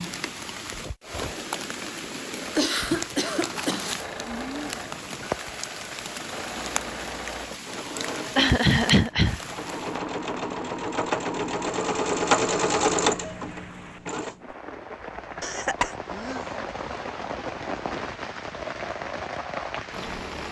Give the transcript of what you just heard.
(no speech)